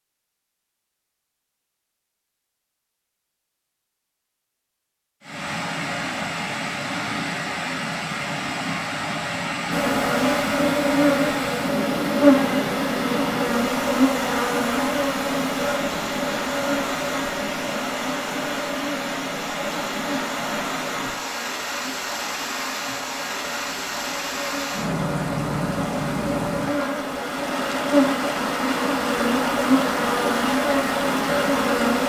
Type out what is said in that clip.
(no speech)